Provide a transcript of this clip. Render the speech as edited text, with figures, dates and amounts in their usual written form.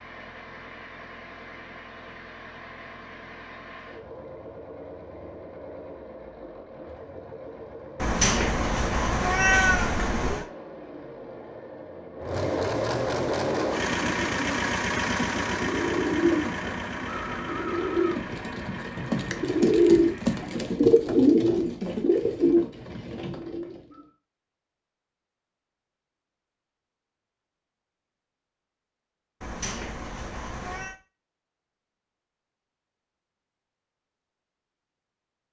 (no speech)